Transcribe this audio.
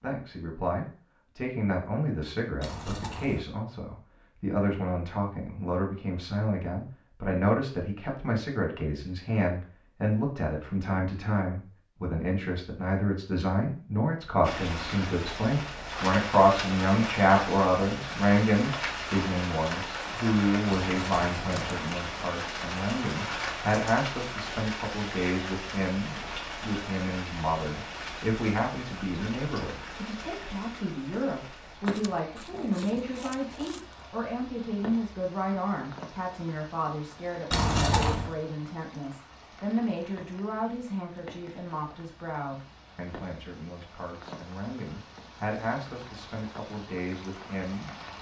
"Thanks," he replied, taking not only the cigarette, but the case also. The others went on talking. Loder became silent again, but I noticed that he kept my cigarette case in his hand and looked at it from time to time, with an interest that neither its design nor its costume seemed to explain. "Run across some young chap or other, Rangan, his name was, who was a vine planter in those parts, and Rangan had asked us to spend a couple of days with him and his mother, if we happened to be in the neighborhood." "If you take Patsy to Europe, would you like putting her major's ID or amputating his good right arm?" Patsy and her father stared at one another with grave intentness. Then the major drew out his handkerchief and mopped his brow. "Vine planter in those parts, and Rangan had asked us to spend a couple of days with him